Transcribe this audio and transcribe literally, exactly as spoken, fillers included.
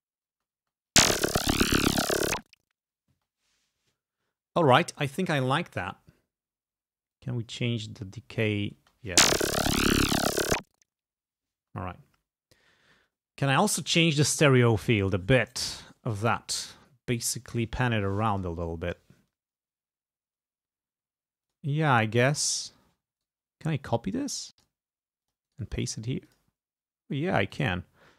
All right, I think I like that. Can we change the decay? Yeah. All right. Can I also change the stereo field a bit of that? Basically pan it around a little bit. Yeah, I guess. Can I copy this and paste it here? Yeah, I can.